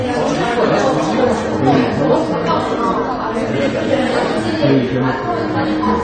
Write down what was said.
(no speech)